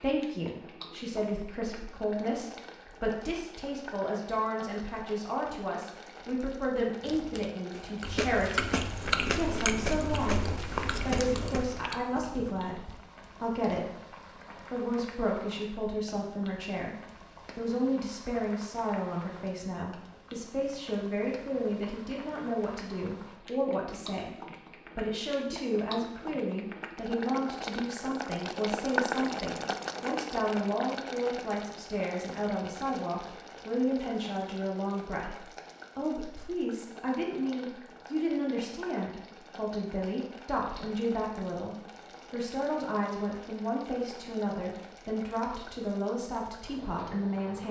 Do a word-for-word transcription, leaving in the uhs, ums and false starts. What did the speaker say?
"Thank you," she said with crisp coldness, "but distasteful as darns and patches are to us, we prefer them infinitely to charity." "Yes, I'm so glad. That is, of course, I must be glad. I'll get it." Her voice broke as she pulled herself from her chair. There was only despairing sorrow on her face now. His face showed very clearly that he did not know what to do, or what to say. But it showed, too, as clearly, that he longed to do something or say something. Once down the long four flights of stairs and out on the sidewalk, William Henshaw drew a long breath. "Oh, but please, I didn't mean you didn't understand," faltered Billy, stopped and drew back a little. Her startled eyes went from one face to another, then dropped to the low-stopped teapot in the man's hand.